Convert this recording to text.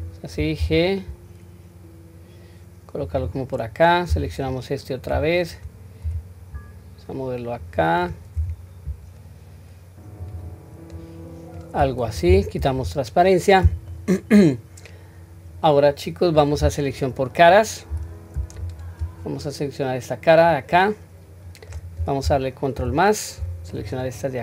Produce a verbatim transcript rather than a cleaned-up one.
Así, G. Colocarlo como por acá. Seleccionamos este otra vez. Vamos a moverlo acá. Algo así. Quitamos transparencia. Ahora, chicos, vamos a selección por caras. Vamos a seleccionar esta cara de acá. Vamos a darle control más. Seleccionar estas de